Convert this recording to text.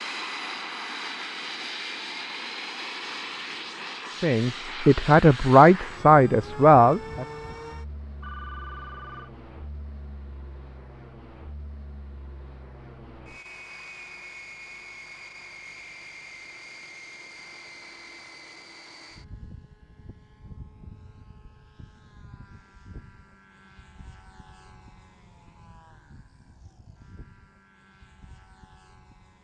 Since it had a bright side as well.